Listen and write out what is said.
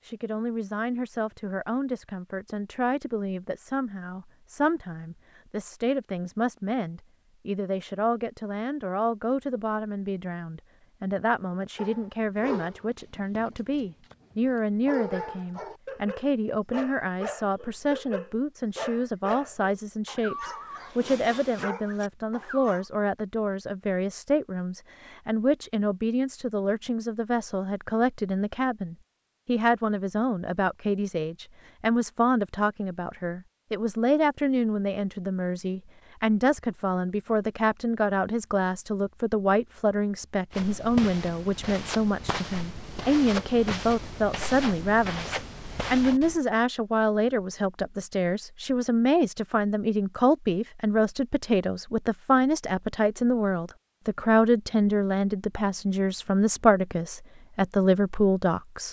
She could only resign herself to her own discomforts, and try to believe that somehow, sometime, this state of things must mend. Either they should all get to land, or all go to the bottom and be drowned, and at that moment she didn't care very much which it turned out to be. Nearer and nearer they came, and Katy, opening her eyes, saw a procession of boots and shoes of all sizes and shapes, which had evidently been left on the floors or at the doors of various staterooms, and which, in obedience to the lurchings of the vessel, had collected in the cabin. He had one of his own, about Katy's age, and was fond of talking about her. It was late afternoon when they entered the Mersey, and dusk had fallen before the captain got out his glass to look for the white fluttering speck in his own window which meant so much to him. Amy and Katy both felt suddenly ravenous, and when Mrs. Ashe a while later was helped up the stairs, she was amazed to find them eating cold beef and roasted potatoes with the finest appetites in the world. The crowded tender landed the passengers from the Spartacus at the Liverpool docks.